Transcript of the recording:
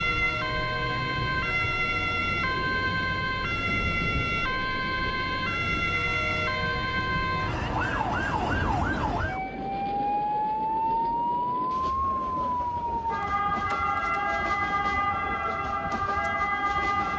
(no speech)